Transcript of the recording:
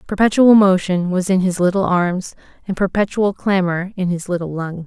Perpetual motion was in his little arms and perpetual clamor in his little lung.